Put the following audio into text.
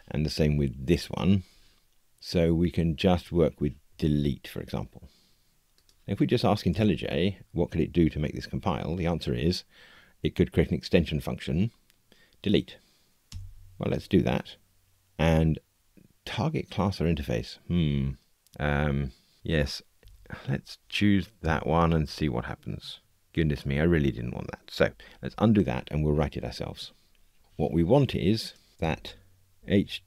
and the same with this one. So we can just work with delete, for example. If we just ask IntelliJ what could it do to make this compile, the answer is it could create an extension function, delete. Well, let's do that. And target class or interface. Yes, let's choose that one and see what happens. Goodness me, I really didn't want that. So let's undo that and we'll write it ourselves. What we want is that